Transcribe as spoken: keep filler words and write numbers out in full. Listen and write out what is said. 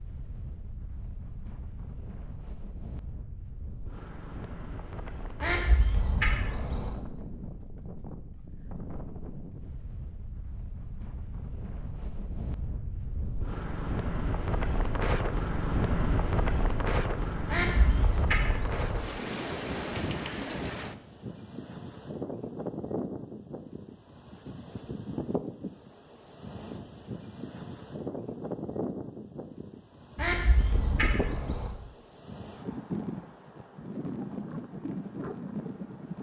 (no speech)